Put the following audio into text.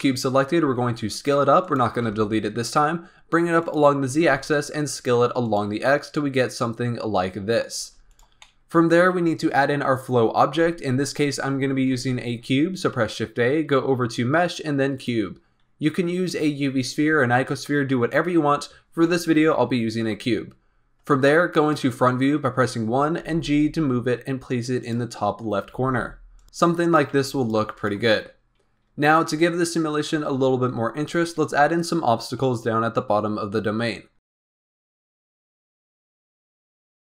Cube selected, we're going to scale it up. We're not going to delete it this time. Bring it up along the Z-axis and scale it along the X till we get something like this. From there, we need to add in our flow object. In this case, I'm going to be using a cube, so press Shift-A, go over to Mesh, and then Cube. You can use a UV sphere, an icosphere, do whatever you want. For this video, I'll be using a cube. From there, go into Front View by pressing 1 and G to move it and place it in the top left corner. Something like this will look pretty good. Now, to give this simulation a little bit more interest, let's add in some obstacles down at the bottom of the domain.